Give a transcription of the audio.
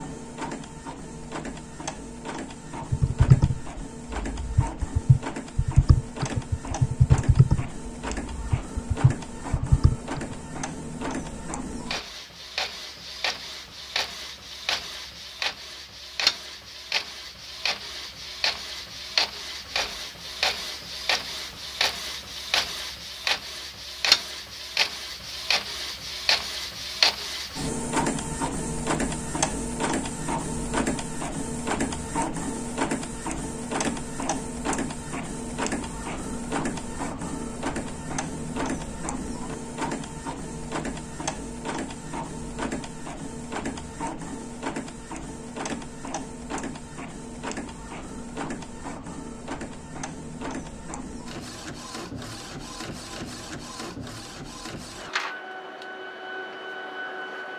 (no speech)